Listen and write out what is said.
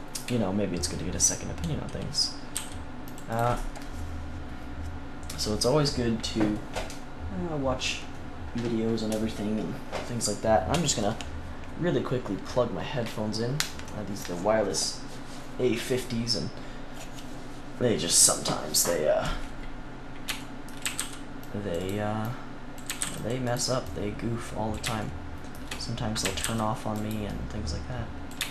you know, maybe it's good to get a second opinion on things. So it's always good to watch videos on everything and things like that. I'm just gonna really quickly plug my headphones in. These are the wireless A50s, and they just sometimes they mess up, they goof all the time. Sometimes they'll turn off on me and things like that.